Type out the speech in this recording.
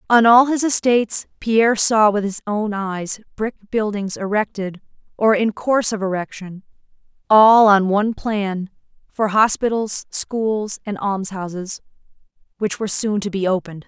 On all his estates, Pierre saw with his own eyes brick buildings erected or in course of erection, all on one plan, for hospitals, schools, and almshouses, which were soon to be opened.